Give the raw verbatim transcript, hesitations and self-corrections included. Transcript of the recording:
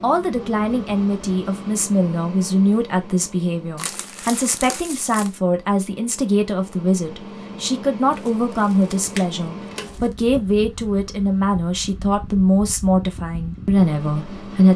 All the declining enmity of Miss Milner was renewed at this behaviour, and suspecting Sandford as the instigator of the visit, she could not overcome her displeasure, but gave way to it in a manner she thought the most mortifying than ever, and had